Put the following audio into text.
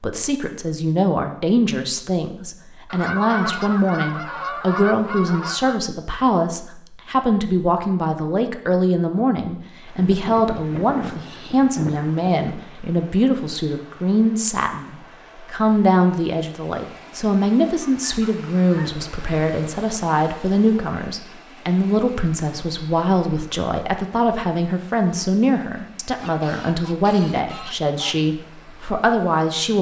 But secrets, as you know, are dangerous things, and at last one morning a girl who was in the service at the palace happened to be walking by the lake early in the morning, and beheld a wonderfully handsome young man in a beautiful suit of green satin come down to the edge of the lake. So a magnificent suite of grooms was prepared and set aside for the newcomers, and the little princess was wild with joy at the thought of having her friends so near her. "Stepmother until the wedding day," said she, "for otherwise she will